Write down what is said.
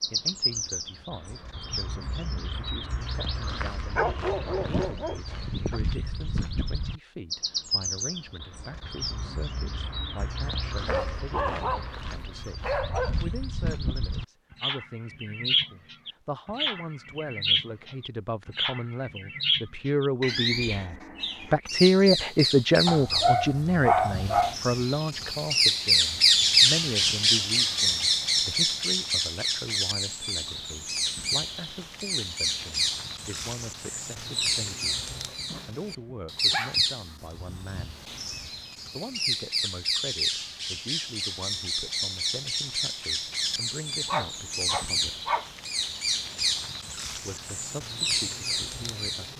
In 1835, Joseph Henry produced a tracking down the line through a distance of 20 feet by an arrangement of batteries and circuits like that shown in Figure 26. Within certain limits, other things being equal, the higher one's dwelling is located above the common level, the purer will be the air. Bacteria is the general or generic name for a large class of germs, many of them disease germs. The history of electro-wireless telegraphy, like that of all inventions, is one of successive stages, and all the work was not done by one man. The one who gets the most credit is usually the one who puts on the finishing touches and brings it out before the public. Was the substituted superior